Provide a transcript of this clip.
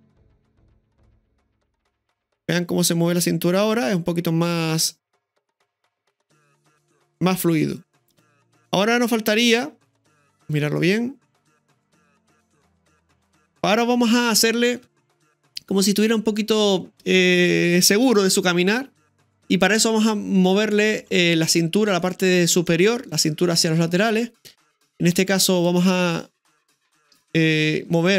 Vean cómo se mueve la cintura ahora. Es un poquito más fluido. Ahora nos faltaría, mirarlo bien. Ahora vamos a hacerle como si estuviera un poquito seguro de su caminar. Y para eso vamos a moverle la cintura, la parte superior, la cintura hacia los laterales. En este caso vamos a mover